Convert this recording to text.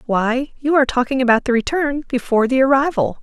Why, you are talking about the return before the arrival.